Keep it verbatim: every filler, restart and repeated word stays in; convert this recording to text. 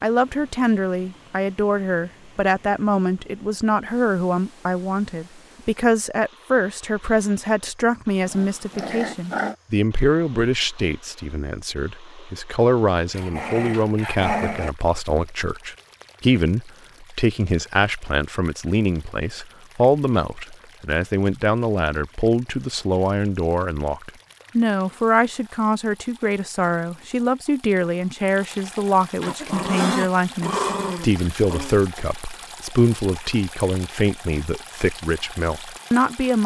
I loved her tenderly, I adored her, but at that moment it was not her who I wanted, because at first her presence had struck me as a mystification. The Imperial British State, Stephen answered, his color rising in the Holy Roman Catholic and Apostolic Church. Kevin, taking his ash plant from its leaning place, hauled them out, and as they went down the ladder, pulled to the slow iron door and locked it. No, for I should cause her too great a sorrow. She loves you dearly and cherishes the locket which contains your likeness. Stephen filled a third cup, a spoonful of tea coloring faintly the thick, rich milk. Not be a